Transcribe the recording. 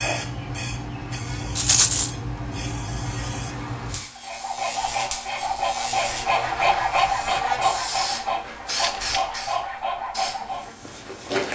(no speech)